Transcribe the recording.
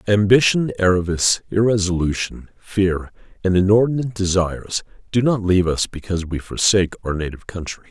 Ambition, avarice, irresolution, fear, and inordinate desires do not leave us because we forsake our native country.